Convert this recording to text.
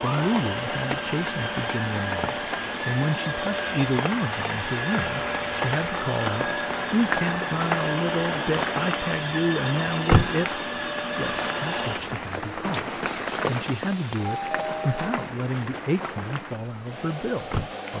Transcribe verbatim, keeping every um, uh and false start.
Amelia had chastened Virginia once, and when she touched either one of them with her wing, she had to call out, "You can't run a little bit, I pegged you, and now you're it." Yes, that's what she had to call, and she had to do it without letting the acorn fall out of her bill.